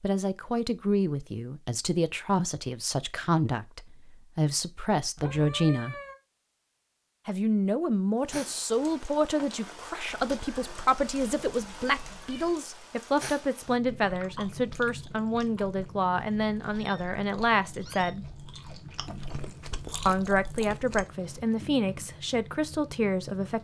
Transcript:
But as I quite agree with you as to the atrocity of such conduct, I have suppressed the Georgina. Have you no immortal soul, Porter, that you crush other people's property as if it was black beetles? It fluffed up its splendid feathers and stood first on one gilded claw and then on the other, and at last it said, "On directly after breakfast, and the phoenix shed crystal tears of affection